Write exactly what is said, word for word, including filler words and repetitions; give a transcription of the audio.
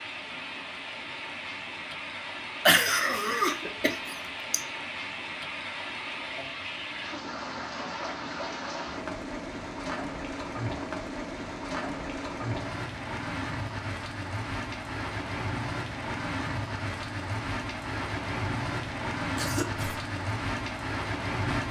(no speech)